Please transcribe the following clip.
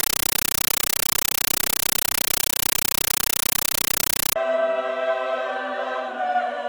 (no speech)